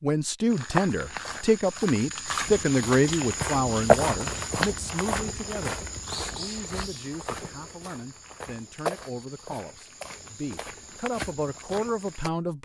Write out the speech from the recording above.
When stewed tender, take up the meat, thicken the gravy with flour and water, mix smoothly together. Squeeze in the juice of half a lemon, then turn it over the collops. Beef. Cut up about 1/4 pound of